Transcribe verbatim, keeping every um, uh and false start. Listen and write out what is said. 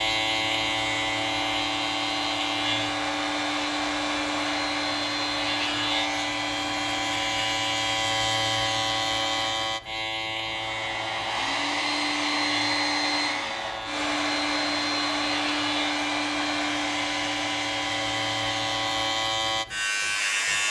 (no speech)